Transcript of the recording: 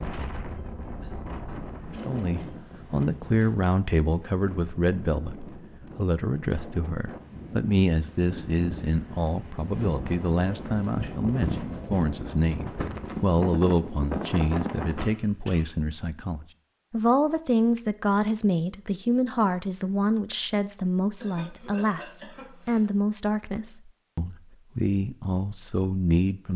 Only on the clear round table covered with red velvet, a letter addressed to her. Let me, as this is in all probability the last time I shall mention Florence's name, dwell a little upon the change that had taken place in her psychology. Of all the things that God has made, the human heart is the one which sheds the most light, alas, and the most darkness. We also need from